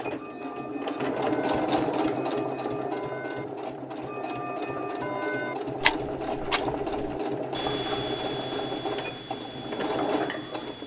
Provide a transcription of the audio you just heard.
(no speech)